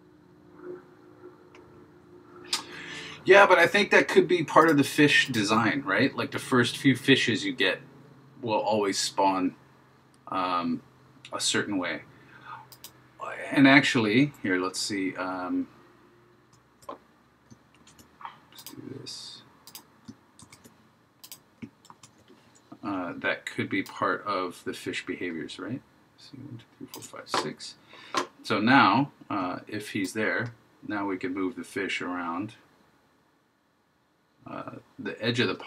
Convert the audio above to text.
Yeah, but I think that could be part of the fish design, right? Like the first few fishes you get will always spawn a certain way. And actually, here, let's see. Let's do this. That could be part of the fish behaviors, right? Let's see, 1, 2, 3, 4, 5, 6. So now, if he's there, now we can move the fish around the edge of the